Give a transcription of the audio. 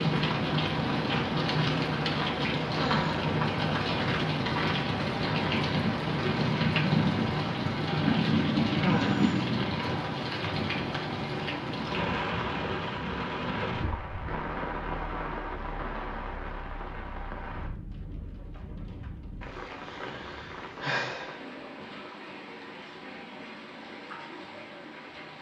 (no speech)